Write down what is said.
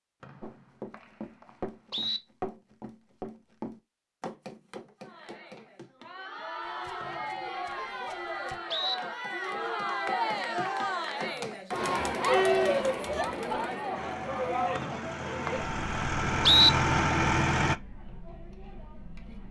(no speech)